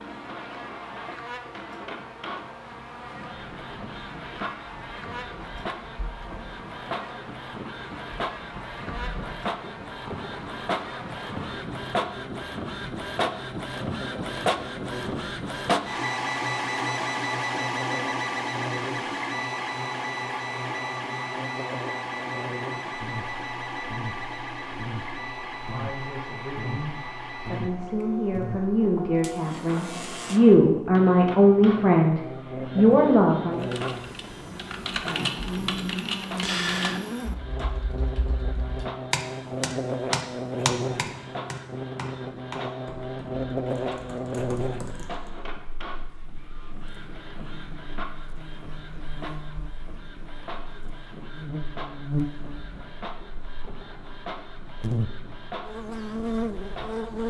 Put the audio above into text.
Soon hear from you, dear Catherine. You are my only friend. Your love